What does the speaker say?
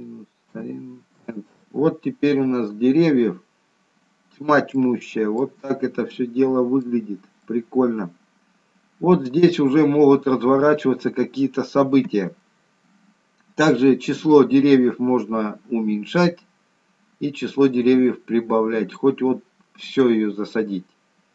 Вот теперь у нас деревьев тьма тьмущая. Вот так это все дело выглядит. Прикольно. Вот здесь уже могут разворачиваться какие-то события. Также число деревьев можно уменьшать и число деревьев прибавлять. Хоть вот все ее засадить.